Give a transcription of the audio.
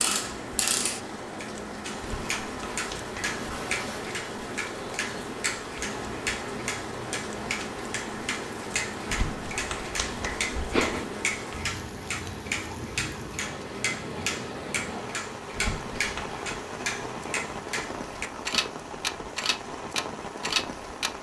(no speech)